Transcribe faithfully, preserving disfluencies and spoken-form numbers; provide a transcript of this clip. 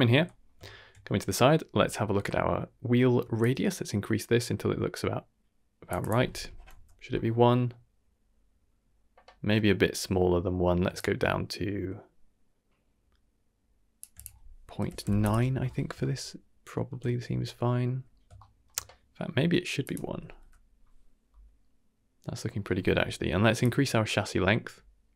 In here, coming to the side, let's have a look at our wheel radius. Let's increase this until it looks about, about right. Should it be one? Maybe a bit smaller than one. Let's go down to zero point nine, I think, for this. Probably seems fine. In fact, maybe it should be one. That's looking pretty good, actually. And let's increase our chassis length.